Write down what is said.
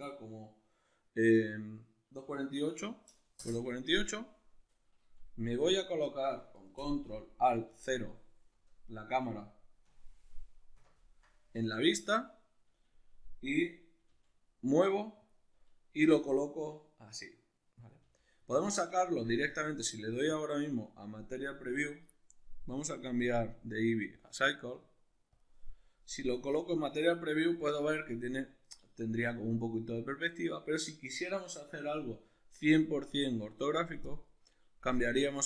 acá como 248 por 248. Me voy a colocar con control alt 0 la cámara en la vista y muevo y lo coloco así. ¿Vale? Podemos sacarlo directamente. Si le doy ahora mismo a Material Preview, vamos a cambiar de Eevee a Cycle. Si lo coloco en Material Preview puedo ver que tendría como un poquito de perspectiva, pero si quisiéramos hacer algo 100% ortográfico, cambiaríamos